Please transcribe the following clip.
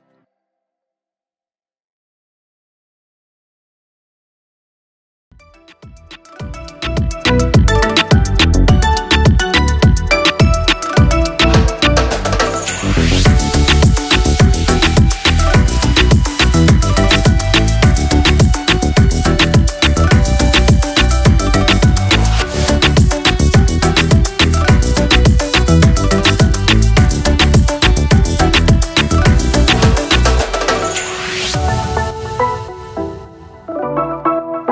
(no speech)